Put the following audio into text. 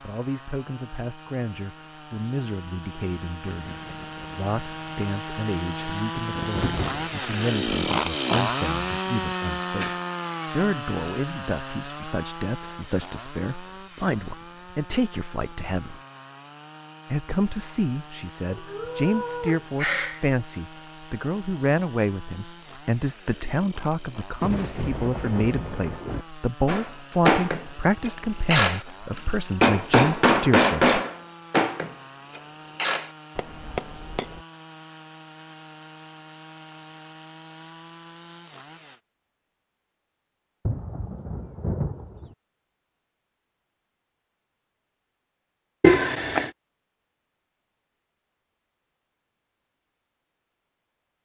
but all these tokens of past grandeur were miserably decayed and dirty. Rot, damp, and age weakened the floor, and many places were unsound and even unsafe. There are doorways and dust heaps for such deaths and such despair. Find one, and take your flight to heaven. I have come to see, she said, James Steerforth Fancy, the girl who ran away with him, and is the town talk of the commonest people of her native place, the bold, flaunting, practiced companion of persons like James Steerforth.